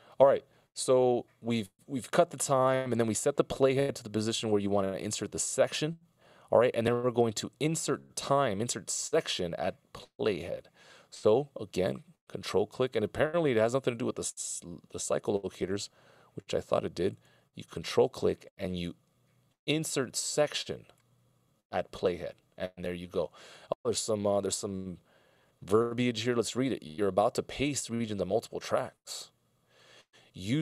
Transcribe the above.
All right, so we've cut the time, and then we set the playhead to the position where you want to insert the section. All right, and then we're going to insert section at playhead. So again, control click, and apparently it has nothing to do with the cycle locators, which I thought it did. You control click and you insert section at playhead, and there you go. Oh, there's some verbiage here. Let's read it. You're about to paste regions of multiple tracks.